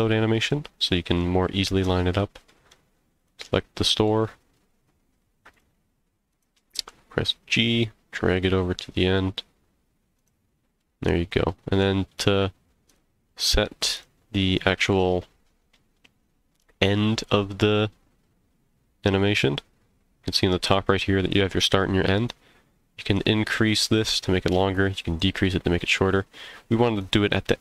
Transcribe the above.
load animation, so you can more easily line it up. Select the store, press G, drag it over to the end. There you go. And then to set the actual end of the animation, you can see in the top right here that you have your start and your end. You can increase this to make it longer, you can decrease it to make it shorter. We want to do it at the